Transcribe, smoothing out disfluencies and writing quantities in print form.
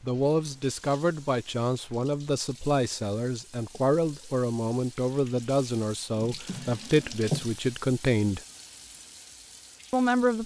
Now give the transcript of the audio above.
The wolves discovered by chance one of the supply cellars and quarreled for a moment over the dozen or so of titbits which it contained. A member of the